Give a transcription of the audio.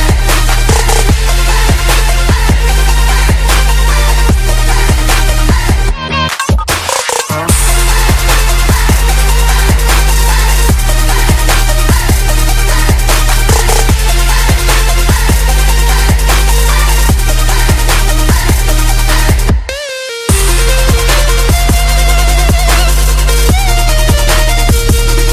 (no speech)